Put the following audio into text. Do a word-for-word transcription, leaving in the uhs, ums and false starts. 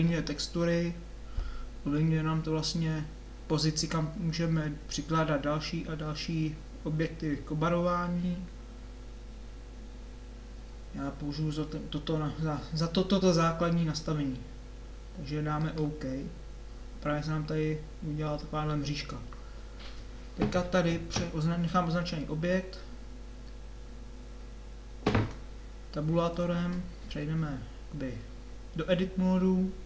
ovlivňuje textury, ovlivňuje nám to vlastně pozici, kam můžeme přikládat další a další objekty k obarování. Já použiju za, toto, za, za to, toto základní nastavení. Takže dáme OK. Právě se nám tady udělala takováhle mřížka. Teďka tady nechám označený objekt. Tabulátorem přejdeme do edit módu.